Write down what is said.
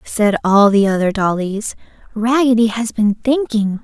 said all the other dollies. "Raggedy has been thinking.